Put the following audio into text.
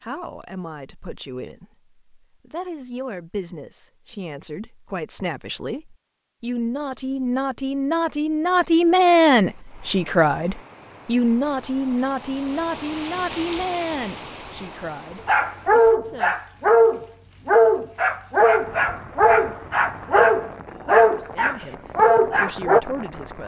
"How am I to put you in?" "That is your business," she answered, quite snappishly. "You naughty, naughty, naughty, naughty man!" she cried. "You naughty, naughty, naughty, naughty man!" she cried. "Princess!" Understand him, for she retorted his question.